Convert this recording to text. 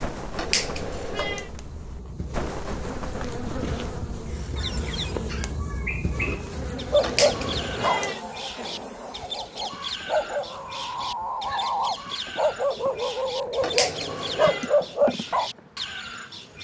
(no speech)